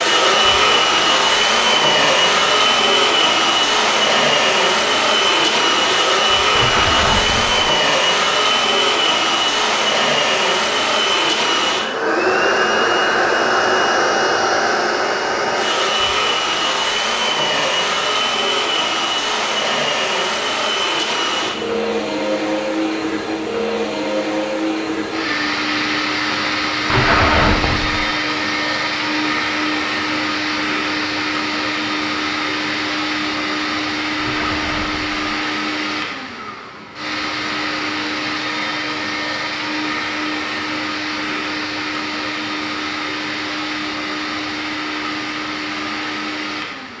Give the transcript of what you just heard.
(no speech)